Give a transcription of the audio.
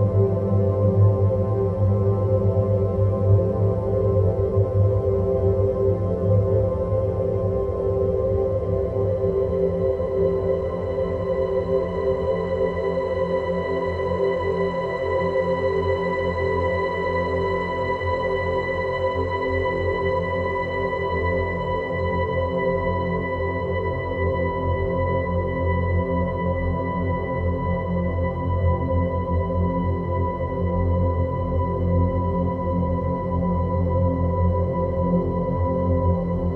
(no speech)